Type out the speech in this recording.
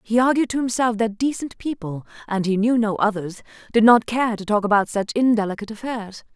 He argued to himself that decent people, and he knew no others, did not care to talk about such indelicate affairs.